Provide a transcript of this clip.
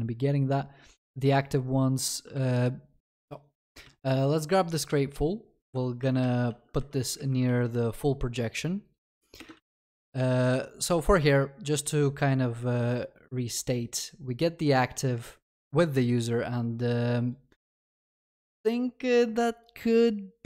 be getting that. The active ones, let's grab the scrape full. We're gonna put this near the full projection. So for here, just to kind of restate, we get the active with the user, and think that could